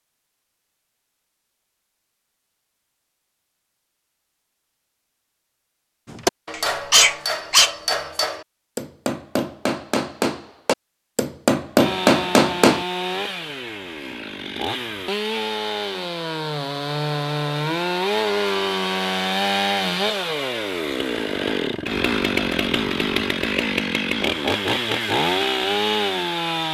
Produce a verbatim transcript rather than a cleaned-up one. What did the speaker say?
(no speech)